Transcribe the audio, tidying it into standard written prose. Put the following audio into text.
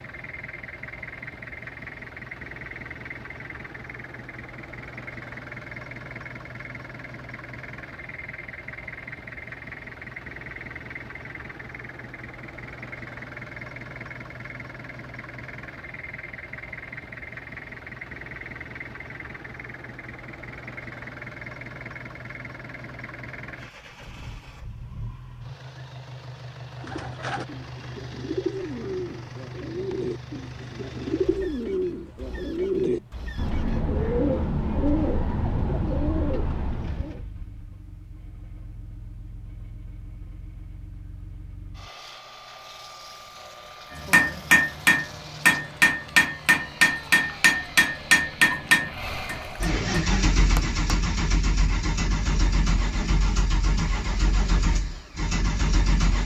(no speech)